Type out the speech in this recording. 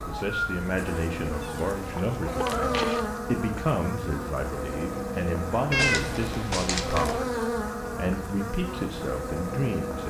possess the imagination of large numbers of men, it becomes, as I believe, an embodiment of disembodied power, and repeats itself in dreams